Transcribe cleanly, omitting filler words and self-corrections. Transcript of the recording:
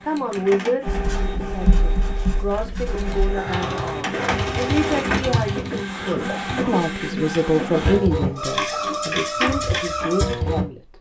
Come on, wizards, she said again, grasping Umgona by the arm. Let me tell you how you can swim. No light was visible from any window, and it seemed as if George Pablet